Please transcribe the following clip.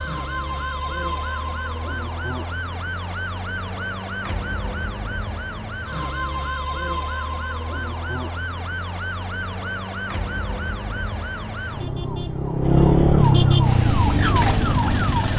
(no speech)